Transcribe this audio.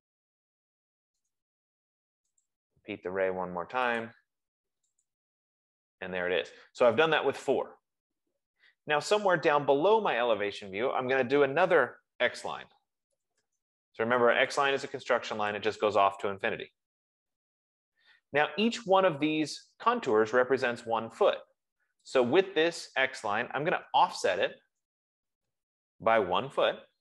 Repeat the ray one more time. And there it is. So I've done that with 4. Now, somewhere down below my elevation view, I'm going to do another X line. So remember, X line is a construction line. It just goes off to infinity. Now, each one of these contours represents 1 foot. So with this X line, I'm going to offset it by 1 foot.